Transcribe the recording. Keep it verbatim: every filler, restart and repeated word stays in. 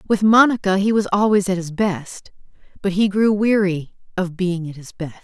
With Monica, he was always at his best, but he grew weary of being at his best.